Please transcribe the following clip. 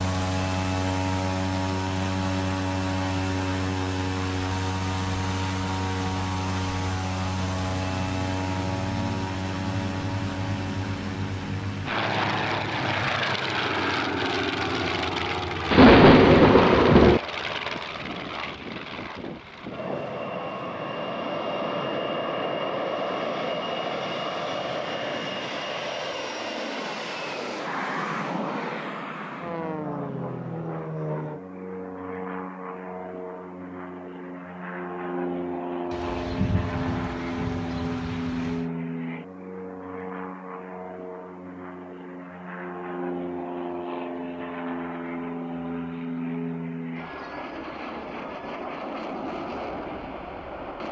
(no speech)